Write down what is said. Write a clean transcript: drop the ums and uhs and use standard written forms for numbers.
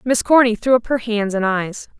Miss Corny threw up her hands and eyes.